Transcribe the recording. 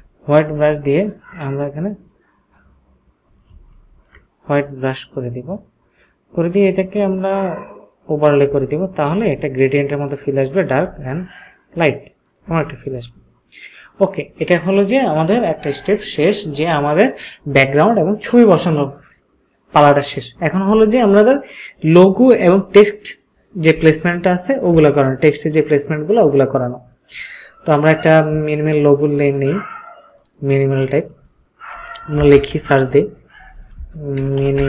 White brush দিয়ে আমরা এখানে হোয়াইট ব্রাশ করে দিয়ে এটাকে আমরা ওভারলে করে দিব, তাহলে এটা গ্রেডিয়েন্টের মতো ফিল আসবে, ডার্ক অ্যান্ড লাইট এমন একটা ফিল আসবে। ওকে, এটা হলো যে আমাদের একটা স্টেপ শেষ, যে আমাদের ব্যাকগ্রাউন্ড এবং ছবি বসানো পালাটা শেষ। এখন হলো যে আমাদের লোগো এবং টেক্সট যে প্লেসমেন্টটা আছে ওগুলো করানো, টেক্সটের যে প্লেসমেন্টগুলো ওগুলো করানো। তো আমরা একটা মিনিমাল লোগো নেই, মিনিমাল টাইপ আমরা লিখি, সার্চ দিই